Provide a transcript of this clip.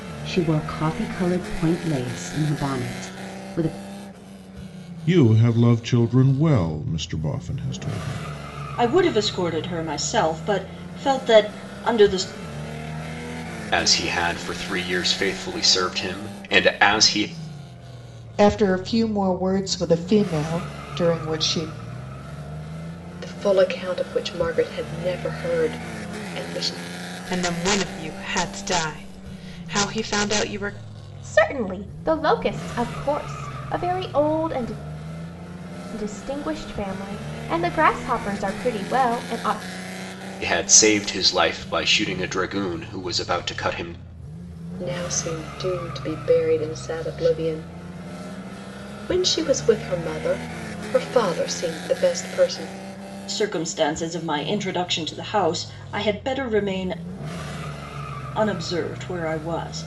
She wore coffee-colored point lace in her bonnet, with a... You have loved children well, Mr. Boffin has told me. I would have escorted her myself, but felt that under the... As he had for 3 years faithfully served him, and as he... After a few more words with a female, during which she... The full account of which Margaret had never heard, and then one of you had to die. How he found out you were... Certainly, the Locusts, of course, a very old and distinguished family, and the Grasshoppers are pretty well, and He had saved his life by shooting a dragoon who was about to cut him. Now seemed doomed to be buried in sad oblivion. When she was with her mother, her father seemed the best person. Circumstances of my introduction to the house, I had better remain unobserved where I was.